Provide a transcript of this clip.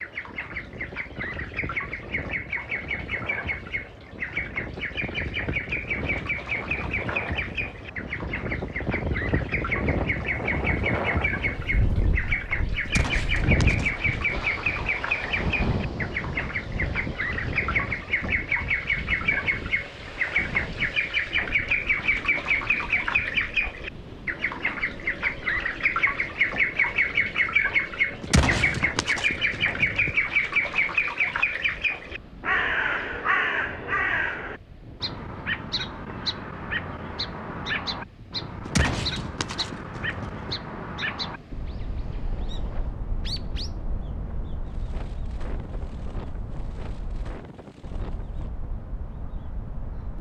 (no speech)